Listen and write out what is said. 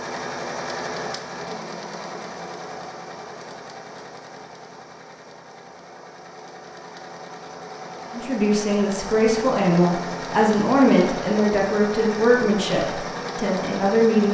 Introducing this graceful animal as an ornament in their decorative workmanship, tent, and other meeting